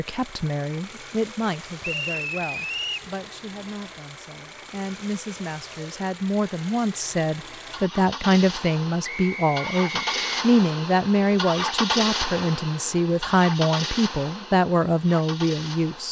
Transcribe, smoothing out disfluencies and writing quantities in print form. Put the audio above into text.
kept Mary, it might have been very well, but she had not done so, and Mrs. Masters had more than once said that that kind of thing must be all over, meaning that Mary was to drop her intimacy with high born people that were of no real use.